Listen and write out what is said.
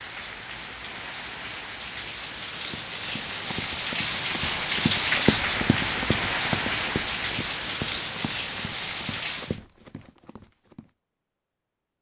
(no speech)